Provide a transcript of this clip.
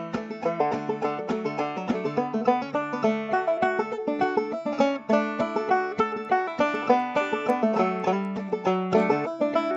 (no speech)